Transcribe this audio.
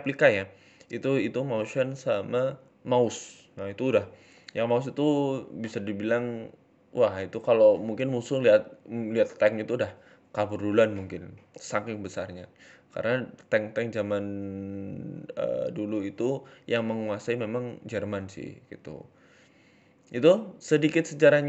replika ya. Itu motion sama mouse. Nah, itu udah. Yang mouse itu bisa dibilang wah, itu kalau mungkin musuh lihat tank itu udah kabur duluan mungkin, saking besarnya. Karena tank-tank zaman dulu itu yang menguasai memang Jerman sih gitu. Itu sedikit sejarahnya